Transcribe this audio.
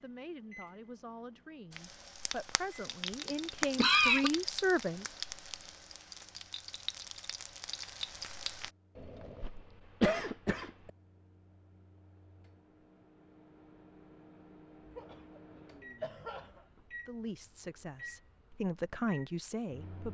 The maiden thought it was all a dream, but presently in came 3 servants. The least success. Nothing of the kind, you say. But